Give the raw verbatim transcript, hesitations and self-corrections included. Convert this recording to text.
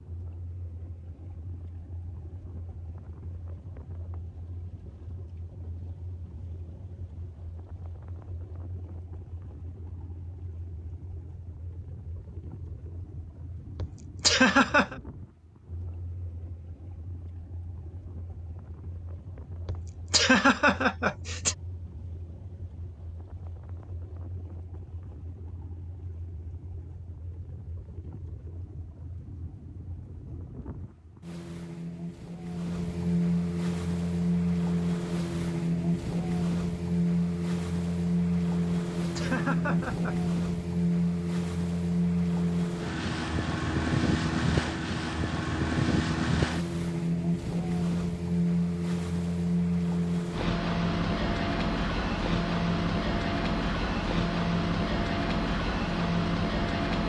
(no speech)